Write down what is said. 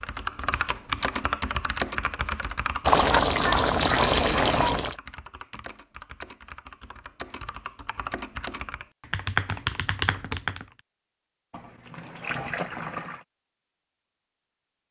(no speech)